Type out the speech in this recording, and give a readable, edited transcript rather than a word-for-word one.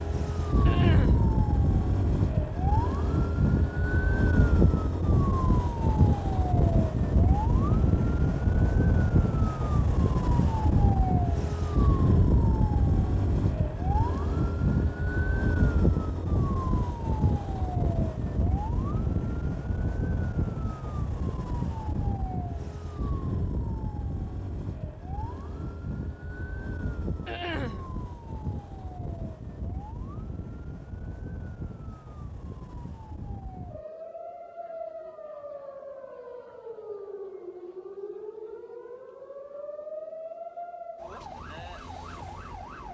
(no speech)